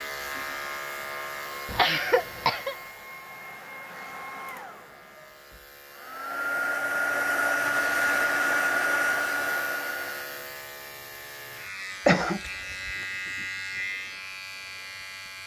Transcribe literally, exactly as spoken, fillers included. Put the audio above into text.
(no speech)